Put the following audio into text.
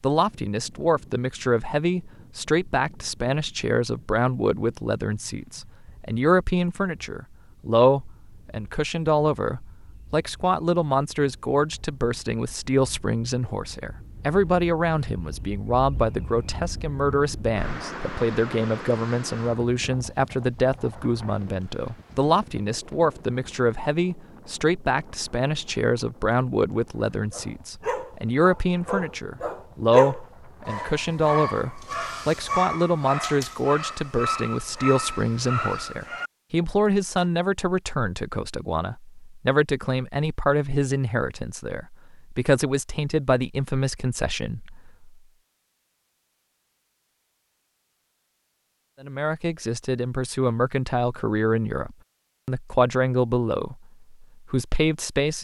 The loftiness dwarfed the mixture of heavy, straight-backed Spanish chairs of brown wood with leathern seats, and European furniture, low and cushioned all over, like squat little monsters gorged to bursting with steel springs and horsehair. Everybody around him was being robbed by the grotesque and murderous bands that played their game of governments and revolutions after the death of Guzman Bento. The loftiness dwarfed the mixture of heavy, straight-backed Spanish chairs of brown wood with leathern seats, and European furniture, low and cushioned all over, like squat little monsters gorged to bursting with steel springs and horsehair. He implored his son never to return to Costaguana, never to claim any part of his inheritance there, because it was tainted by the infamous concession that America existed and pursue a mercantile career in Europe, in the quadrangle below, whose paved space